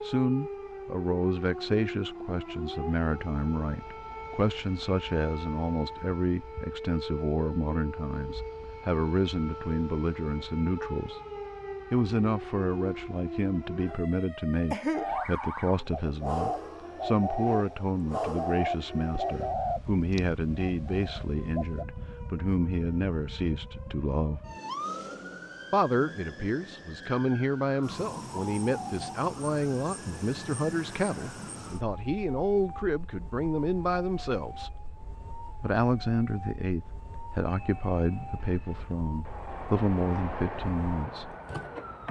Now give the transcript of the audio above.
Soon arose vexatious questions of maritime right, questions such as in almost every extensive war of modern times have arisen between belligerents and neutrals. It was enough for a wretch like him to be permitted to make, at the cost of his life, some poor atonement to the gracious master, whom he had indeed basely injured, but whom he had never ceased to love. Father, it appears, was coming here by himself when he met this outlying lot of Mr. Hunter's cattle and thought he and old Crib could bring them in by themselves. But Alexander VIII had occupied the papal throne little more than 15 months.